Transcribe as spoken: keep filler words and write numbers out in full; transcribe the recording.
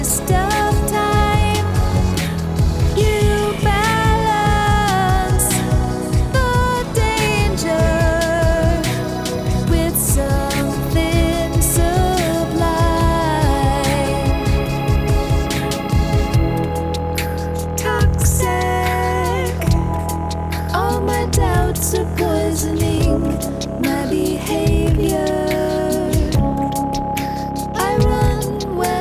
(no speech)